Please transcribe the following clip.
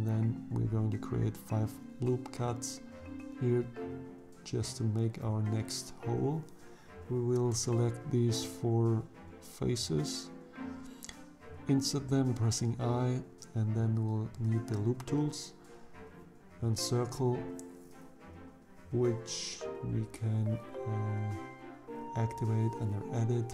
Then we're going to create 5 loop cuts here just to make our next hole. We will select these 4 faces, insert them pressing I, and then we'll need the loop tools and circle, which we can activate under edit